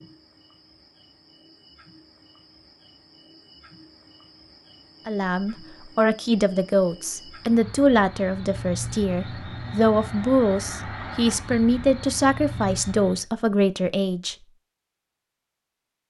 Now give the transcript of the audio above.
A lamb, or a kid of the goats, and the two latter of the first year, though of bulls, he is permitted to sacrifice those of a greater age.